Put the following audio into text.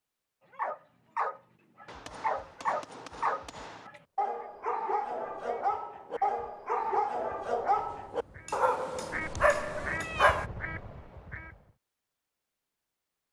(no speech)